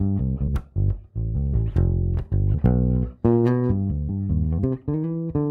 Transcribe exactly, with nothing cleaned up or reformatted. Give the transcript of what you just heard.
(no speech)